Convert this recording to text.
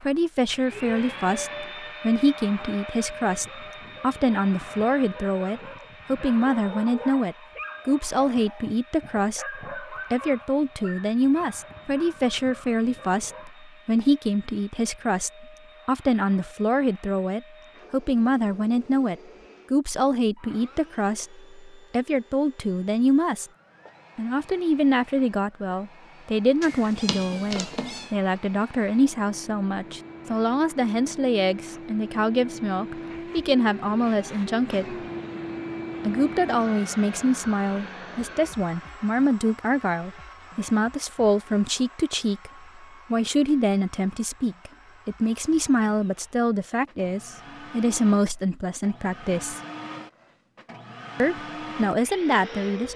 Freddy Fisher fairly fussed when he came to eat his crust. Often on the floor he'd throw it, hoping Mother wouldn't know it. Goops all hate to eat the crust. If you're told to, then you must. Freddy Fisher fairly fussed when he came to eat his crust. Often on the floor he'd throw it, hoping Mother wouldn't know it. Goops all hate to eat the crust. If you're told to, then you must. And often even after they got well, they did not want to go away. They liked the doctor in his house so much. So long as the hens lay eggs and the cow gives milk, we can have omelets and junket. A goop that always makes me smile is this one, Marmaduke Argyle. His mouth is full from cheek to cheek. Why should he then attempt to speak? It makes me smile, but still the fact is, it is a most unpleasant practice. Now isn't that the